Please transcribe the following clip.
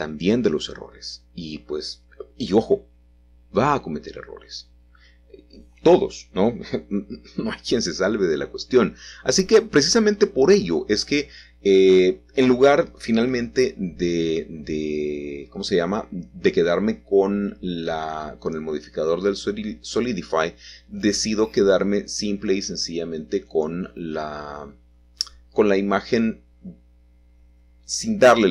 también de los errores. Y ojo, va a cometer errores. Todos, ¿no? No hay quien se salve de la cuestión. Así que precisamente por ello es que en lugar finalmente de ¿cómo se llama? De quedarme con el modificador del Solidify, decido quedarme simple y sencillamente con la imagen sin darle